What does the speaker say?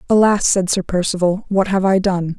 "Alas," said Sir Percival, "what have I done?